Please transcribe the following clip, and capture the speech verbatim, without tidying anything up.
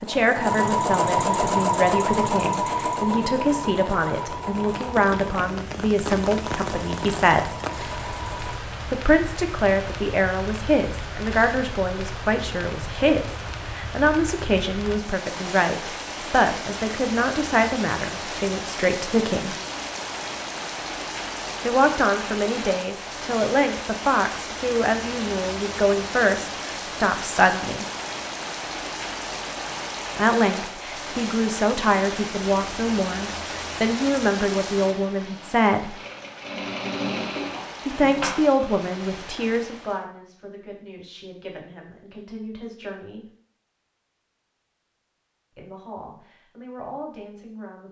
A chair covered with velvet was made ready for the king, and he took his seat upon it, and looking round upon the assembled company, he said: "The Prince declared that the arrow was his, and the gardener's boy was quite sure it was his, and on this occasion he was perfectly right; but, as they could not decide the matter, they went straight to the king. They walked on for many days, till at length the fox, who, as usual, was going first, stopped suddenly. At length he grew so tired he could walk no more. Then he remembered what the old woman had said. He thanked the old woman with tears of gladness for the good news she had given him, and continued his journey in the hall, and they were all dancing round the